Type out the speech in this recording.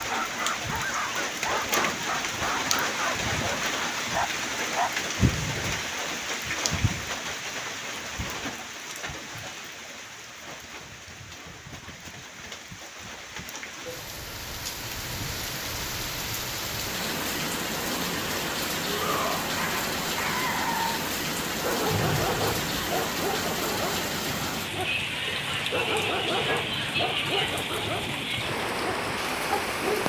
(no speech)